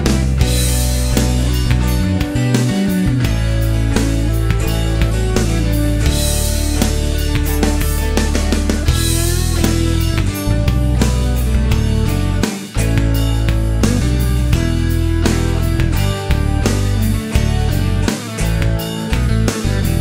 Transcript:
(no speech)